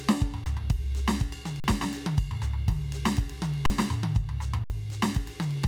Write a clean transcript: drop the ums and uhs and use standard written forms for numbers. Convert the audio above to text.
(no speech)